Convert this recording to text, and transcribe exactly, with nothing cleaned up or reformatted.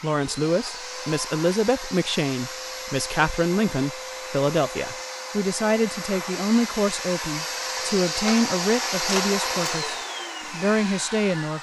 Lawrence Lewis, Miss Elizabeth McShane, Miss Catherine Lincoln, Philadelphia. We decided to take the only course open, to obtain a writ of habeas corpus. During his stay in Norfolk,